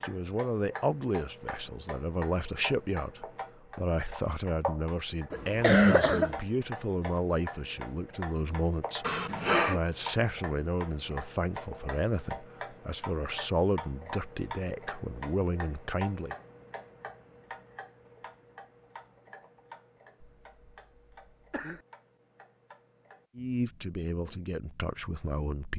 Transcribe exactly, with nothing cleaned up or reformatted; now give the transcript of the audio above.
She was one of the ugliest vessels that ever left a shipyard, but I thought I had never seen anything so beautiful in my life as she looked in those moments, and I had certainly never been so thankful for anything as for her solid and dirty deck when willing and kindly. To be able to get in touch with my own people.